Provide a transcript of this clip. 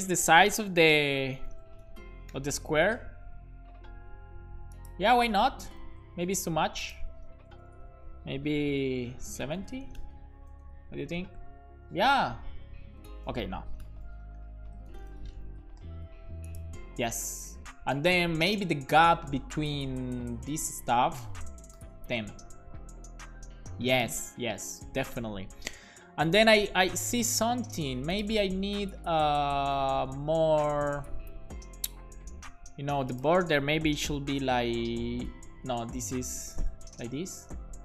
the size of the square. Yeah, why not? Maybe it's too much. Maybe 70? What do you think? Yeah. Okay, no. Yes. And then maybe the gap between this stuff. 10. Yes, yes, definitely. And then I see something. Maybe I need more. You know, the border maybe it should be like. No, this is like this.